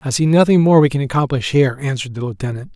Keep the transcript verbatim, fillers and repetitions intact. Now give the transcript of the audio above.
I see nothing more we can accomplish here, answered the lieutenant.